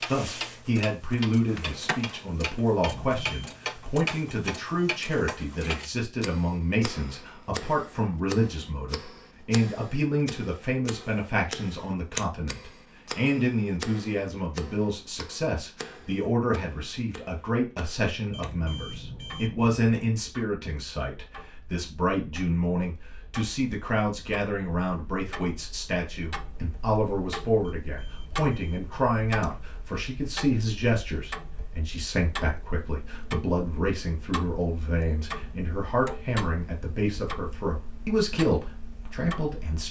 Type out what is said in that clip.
Thus he had preluded his speech on the Poor Law question, pointing to the true charity that existed among Masons apart from religious motive, and appealing to the famous benefactions on the Continent; and in the enthusiasm of the bill's success the order had received a great accession of members. It was an inspiriting sight, this bright June morning, to see the crowds gathering around Braithwaite's statue. Oliver was forward again, pointing and crying out, for she could see his gestures, and she sank back quickly, the blood racing through her old veins, and her heart hammering at the base of her throat. He was killed, trampled and